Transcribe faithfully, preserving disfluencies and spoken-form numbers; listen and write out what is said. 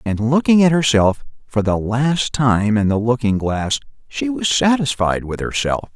and looking at herself for the last time in the looking glass, she was satisfied with herself.